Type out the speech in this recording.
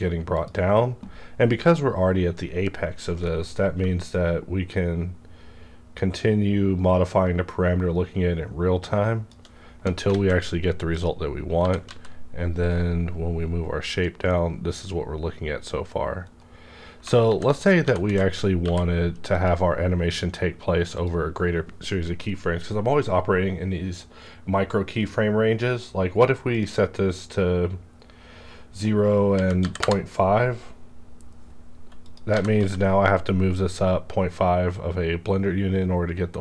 getting brought down. And because we're already at the apex of this, that means that we can continue modifying the parameter, looking at it in real time until we actually get the result that we want. And then when we move our shape down, this is what we're looking at so far. So let's say that we actually wanted to have our animation take place over a greater series of keyframes, because I'm always operating in these micro keyframe ranges. Like, what if we set this to 0 and 0.5? That means now I have to move this up 0.5 of a Blender unit in order to get the